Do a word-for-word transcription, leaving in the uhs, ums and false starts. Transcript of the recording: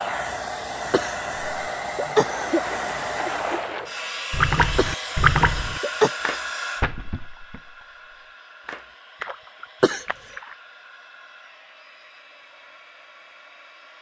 (no speech)